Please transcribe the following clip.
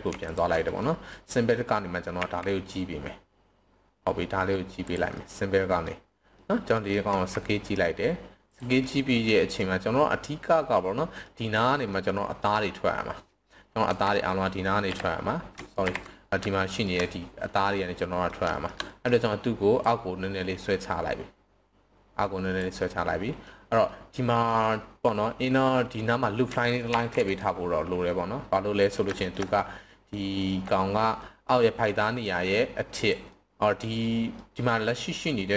ကိုပြန်သွားလိုက်တယ်ပေါ့နော် simple ကနေမှကျွန်တော်ဒါလေးကိုကြည့်ပေးမယ်ဟုတ်ပြီဒါလေးကိုကြည့်ပေးလိုက်မယ် simple ကနေနော်ကျွန်တော်ဒီကောင်ကို scale ကြည့်လိုက်တယ်scale ကြည့်ပြီးရဲ့အချိန်မှာကျွန်တော်အဓိကကပေါ့နော်ဒီနားကနေမှကျွန်တော်အသားတွေထွက်ရမှာကျွန်တော်အသားတွေအားလုံးဒီနားကနေထွက်ရမှာ sorry ဒီမှာရှိနေတဲ့ဒီအသားတွေကနေကျွန်တော်ကထွက်ရမှာအဲ့တော့ကျွန်တော်သူ့ကိုအောက်ကိုနည်းနည်းလေးဆွဲချလိုက်ပြီအောက်ကိုနည်းနည်းလေးဆွဲချလိုက်ပြီအဲ့တော့ဒီမှာပေါ့နော် inner ဒီနားမှာ loop line ထည့်ပေးထားဖို့တော့လိုတယ်ပေါ့နော်ဘာလို့လဲဆိုလို့ချင်းသူကဒီကောင်ကအောက်ရဲ့ဖိုက်သားနေရာရဲ့အထစ်အော်ဒီမှာလက်ရှိရှိနေတဲ့